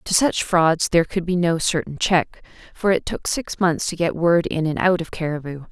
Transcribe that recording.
To such frauds there could be no certain check, for it took 6 months to get word in and out of Caribou.